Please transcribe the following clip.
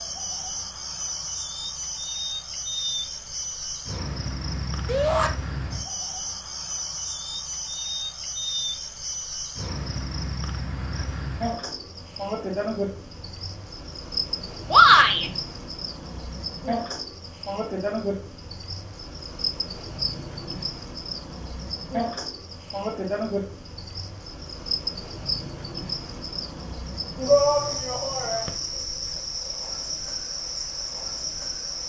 Why?